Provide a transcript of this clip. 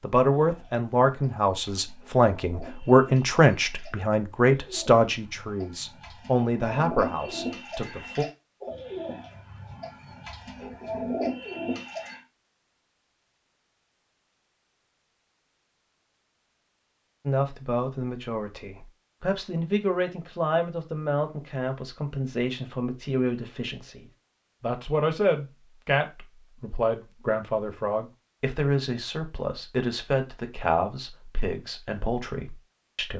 The Butterworth and Larkin houses flanking were entrenched behind great stodgy trees. Only the Happer house took the full enough to bow to the majority. Perhaps the invigorating climate of the mountain camp was compensation for material deficiencies. "That's what I said, cat," replied Grandfather Frog. If there is a surplus, it is fed to the calves, pigs, and poultry.